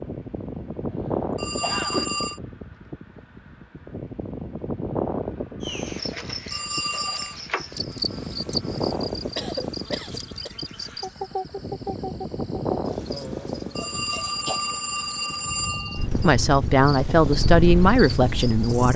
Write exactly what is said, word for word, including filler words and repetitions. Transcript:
Myself down, I fell to studying my reflection in the water.